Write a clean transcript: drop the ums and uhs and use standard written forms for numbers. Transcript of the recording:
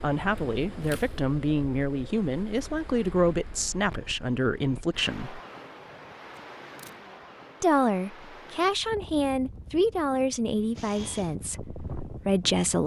Unhappily, their victim, being merely human, is likely to grow a bit snappish under infliction. $. Cash on hand, $3.85. Read Jessa.